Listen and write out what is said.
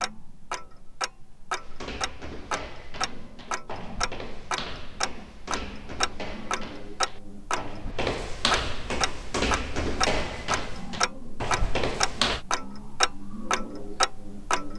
(no speech)